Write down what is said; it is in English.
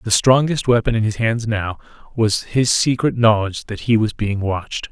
The strongest weapon in his hands now was his secret knowledge that he was being watched.